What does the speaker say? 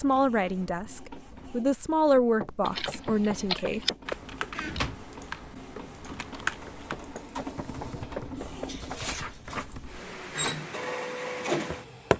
small writing desk with a smaller workbox or knitting case.